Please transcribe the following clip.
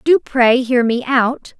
Do pray hear me out.